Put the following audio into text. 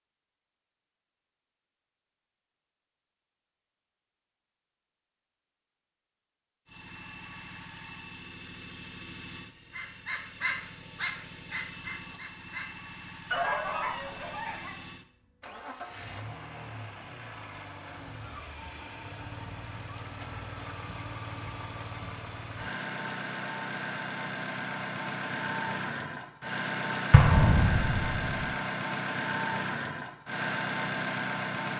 (no speech)